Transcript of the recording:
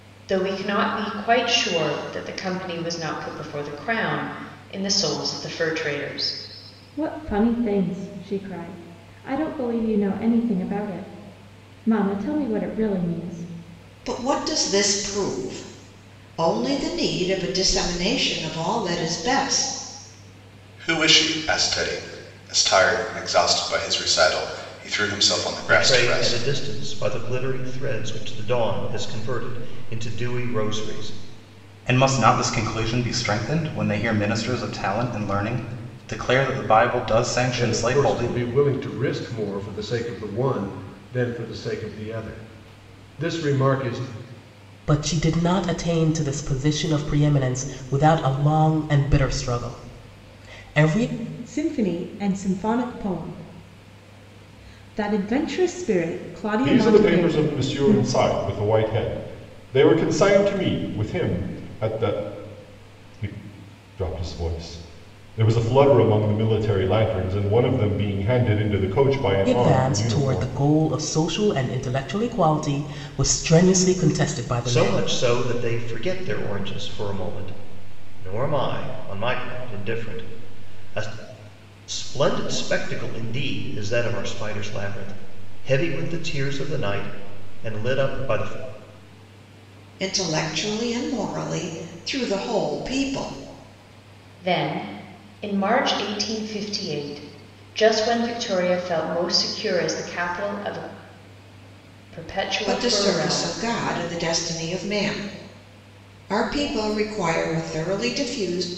though we cannot be quite sure that the company was not put before the crown in the souls of the fur traders. "What funny things," she cried. "I don't believe you know anything about it. Mama, tell me what it really means." "But what does this prove? Only the need of a dissemination of all that is best." "Who is she?" asked Teddy. As tired and exhausted by his recital, he threw himself on the grass to rest. At a distance by the glittering threads which the dawn has converted into dewy rosaries. And must not this conclusion be strengthened when they hear ministers of talent and learning declare that the Bible does sanction slaveholding? And of course they'll be willing to risk more for the sake of the one than for the sake of the other. This remark is... But she did not attain to this position of preeminence without a long and bitter struggle. Every symphony and symphonic poem, that adventurous spirit, Claudia These are the papers of Monsieur inside, with the white head. They were consigned to me, with him, at the... He dropped his voice. There was a flutter among the military lanterns, and one of them being handed into the coach by an armed advance toward the goal of social and intellectual equality was strenuously contested by the men. So much so that they forget their oranges for a moment. Nor am I, on my part, indifferent. A splendid spectacle indeed is that of our spider's labyrinth, heavy with the tears of the night, and lit up by the... intellectually and morally, through the whole people. Then, in March 1858, just when Victoria felt most secure as the capital of a perpetual but the service of God and the destiny of man, our people require a thoroughly diffused